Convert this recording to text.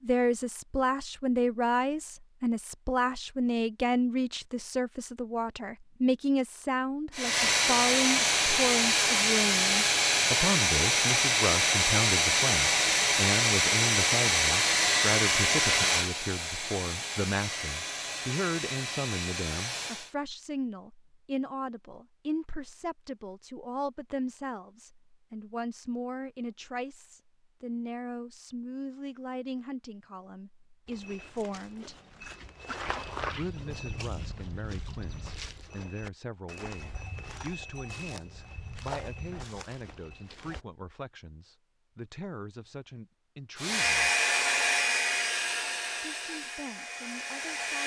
There's a splash when they rise, and a splash when they again reach the surface of the water, making a sound like the falling of torrents of rain. Upon this, Mrs. Rush impounded the flask, and with Anne beside her, rather precipitately appeared before the master. He heard and summoned Madame. A fresh signal, inaudible, imperceptible to all but themselves, and once more, in a trice, the narrow, smoothly gliding hunting column is reformed. Good Mrs. Rusk and Mary Quince, in their several ways, used to enhance, by occasional anecdotes and frequent reflections, the terrors of such an intrusion. Distant banks on the other side